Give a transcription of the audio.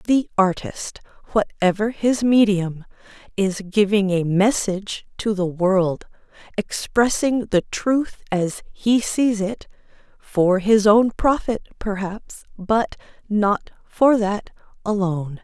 The artist, whatever his medium, is giving a message to the world, expressing the truth as he sees it, for his own profit, perhaps, but not for that alone.